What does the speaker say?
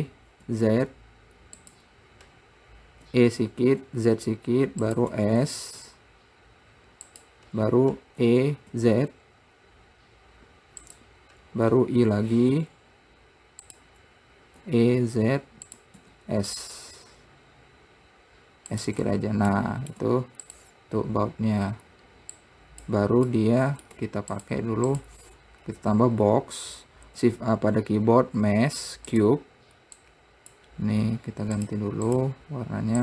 Z, E sikit, Z sikit, baru S, baru E, Z, baru I lagi, E, Z, S. S sikit aja. Nah, itu tuh bautnya. Baru dia kita pakai dulu, kita tambah box, Shift A pada keyboard, mesh, cube. Nih kita ganti dulu warnanya.